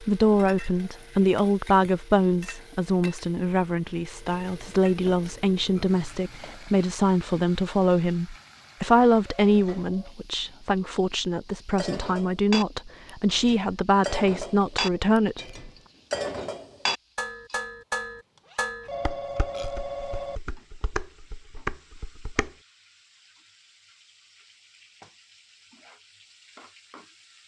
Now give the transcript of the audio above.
The door opened, and the old bag of bones, as Ormiston irreverently styled his ladylove's ancient domestic, made a sign for them to follow him. If I loved any woman, which, thank fortune, at this present time I do not, and she had the bad taste not to return it.